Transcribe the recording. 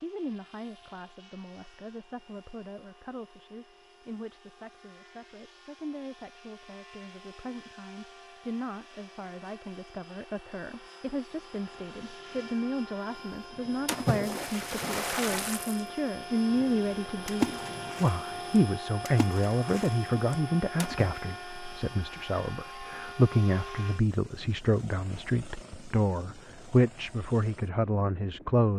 Even in the highest class of the mollusca, the cephalopoda or cuttlefishes, in which the sexes are separate, secondary sexual characters of the present kind do not, as far as I can discover, occur. It has just been stated that the male Gelasimus does not acquire his conspicuous colors until mature and nearly ready to breed. Well, he was so angry, Oliver, that he forgot even to ask after you, said Mr. Sowerberry, looking after the beetle as he strode down the street door, which, before he could huddle on his clothes,